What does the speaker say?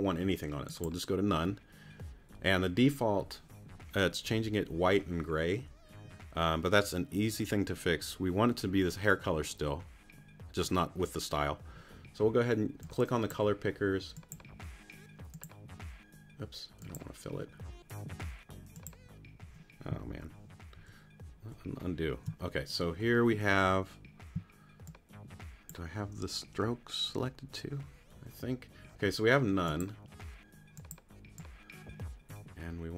want anything on it, so we'll just go to none. And the default, it's changing it white and gray, but that's an easy thing to fix. We want it to be this hair color still, just not with the style. So we'll go ahead and click on the color pickers. Oops, I don't want to fill it. Oh man, undo. Okay, so here we have, do I have the strokes selected too? I think. Okay, so we have none. And we